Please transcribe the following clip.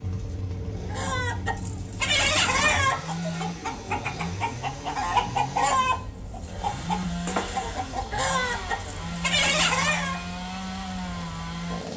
(no speech)